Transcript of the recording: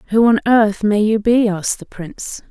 "Who on earth may you be?" asked the prince.